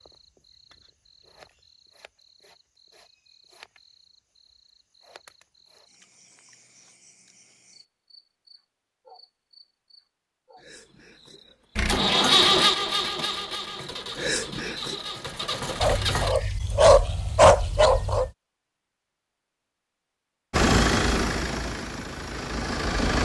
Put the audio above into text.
(no speech)